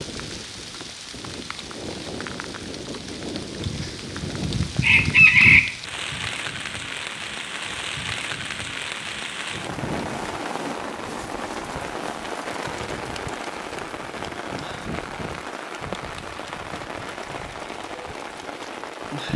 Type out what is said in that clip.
(no speech)